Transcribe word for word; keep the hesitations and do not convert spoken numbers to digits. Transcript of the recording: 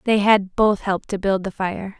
They had both helped to build the fire.